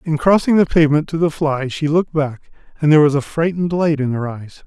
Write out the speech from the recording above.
In crossing the pavement to the fly, she looked back, and there was a frightened light in her eyes.